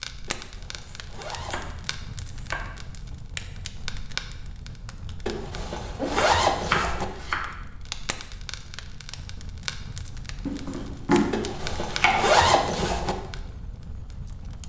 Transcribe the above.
(no speech)